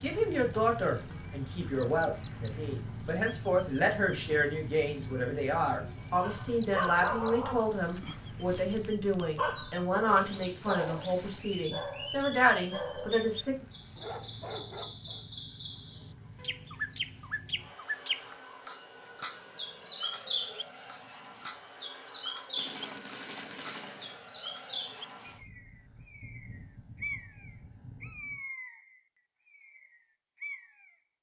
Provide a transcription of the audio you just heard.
Give him your daughter and keep your wealth, said he, but henceforth let her share in your gains, whatever they are. Augustine then laughingly told him what they had been doing, and went on to make fun of the whole proceeding, never doubting but that the sick